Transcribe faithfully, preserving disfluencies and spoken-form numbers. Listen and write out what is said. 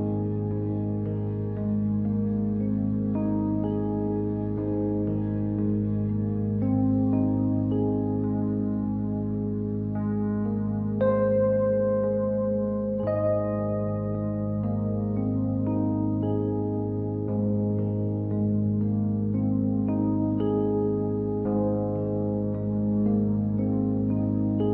(no speech)